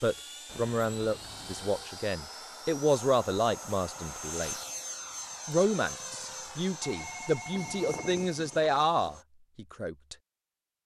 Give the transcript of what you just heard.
but Romoran looked at his watch again. It was rather like Marston to be late. "Romance, beauty, the beauty of things as they are," he croaked.